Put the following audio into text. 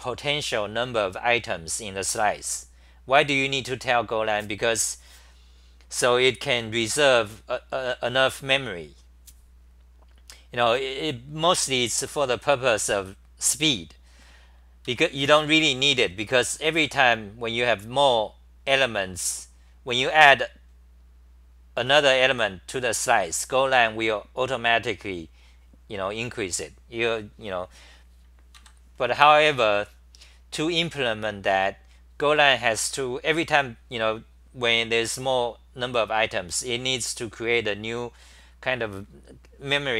potential number of items in the slice. Why do you need to tell Golang? Because so it can reserve enough memory. Mostly it's for the purpose of speed, because you don't really need it, because every time when you have more elements, when you add another element to the slice, Golang will automatically increase it. But however, to implement that, Golang has to, every time when there's more number of items, it needs to create a new kind of memory